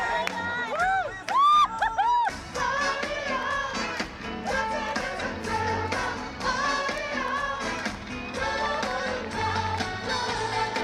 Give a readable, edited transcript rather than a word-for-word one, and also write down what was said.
(no speech)